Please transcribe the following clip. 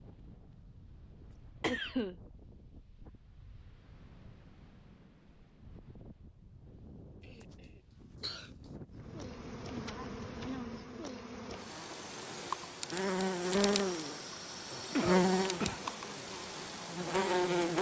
(no speech)